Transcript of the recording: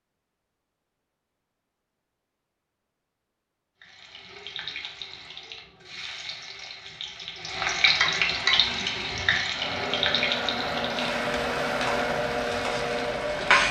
(no speech)